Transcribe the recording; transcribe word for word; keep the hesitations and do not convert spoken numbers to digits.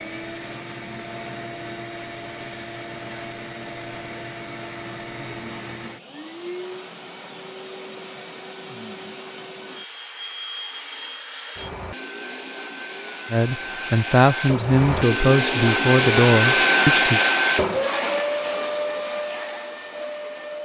And fastened him to a post before the door,